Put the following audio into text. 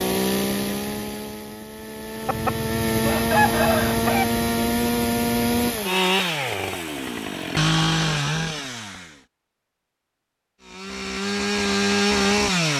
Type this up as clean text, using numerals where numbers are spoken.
(no speech)